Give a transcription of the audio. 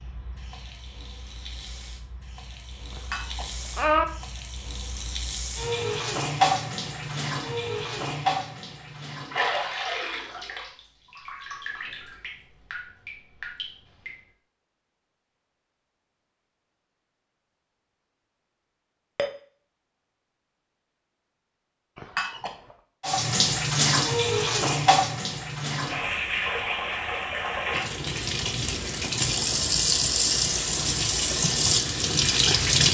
(no speech)